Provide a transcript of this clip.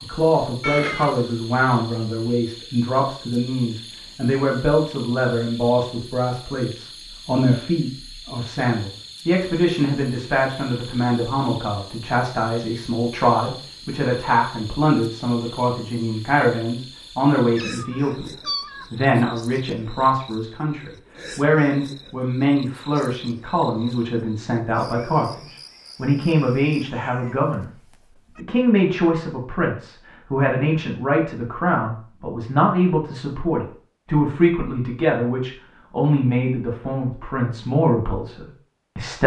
A cloth of bright colors is wound round their waist and drops to the knees, and they wear belts of leather embossed with brass plates. On their feet are sandals. The expedition had been dispatched under the command of Hamilcar to chastise a small tribe which had attacked and plundered some of the Carthaginian caravans on their way to Ethiopia, then a rich and prosperous country, wherein were many flourishing colonies which had been sent out by Carthage. When he came of age to have a governor, the king made choice of a prince who had an ancient right to the crown, but was not able to support it. Two were frequently together, which only made the deformed prince more repulsive.